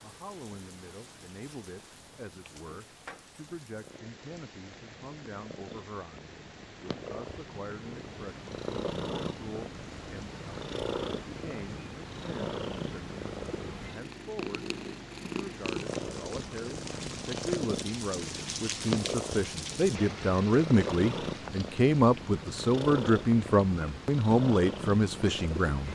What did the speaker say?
A hollow in the middle enabled it, as it were, to project in canopies that hung down over her eyes, which thus acquired an expression of cruel and it became henceforward she regarded solitary, sickly-looking roses with keen suspicion. They dipped down rhythmically and came up with the silver dripping from them, going home late from his fishing ground.